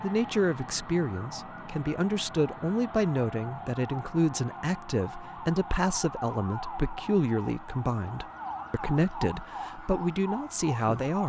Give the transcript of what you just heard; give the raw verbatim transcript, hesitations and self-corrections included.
The nature of experience can be understood only by noting that it includes an active and a passive element peculiarly combined. They're connected, but we do not see how they are.